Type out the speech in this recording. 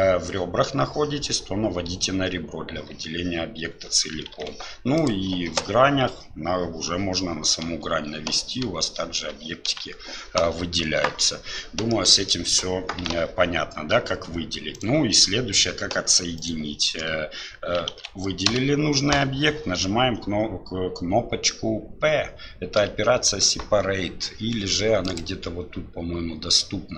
в ребрах находитесь, то наводите на ребро для выделения объекта целиком. Ну и в гранях уже можно на саму грань навести, у вас также объектики выделяются. Думаю, с этим все понятно, да, как выделить. Ну и следующее, как отсоединить. Выделили нужный объект, нажимаем кнопочку P. Это операция Separate, или же она где-то вот тут, по-моему, доступна.